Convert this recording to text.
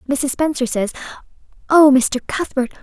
Mrs. Spencer says, "Oh, Mr. Cuthbert,